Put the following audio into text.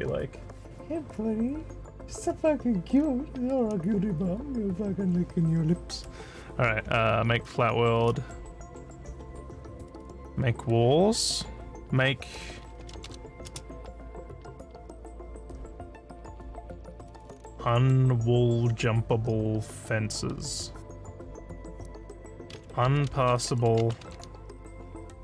like. Hey buddy, you're so fucking cute. You're a cutie bum. You're fucking licking your lips. Alright, make flat world. Make walls. Make... unwall jumpable fences. Unpassable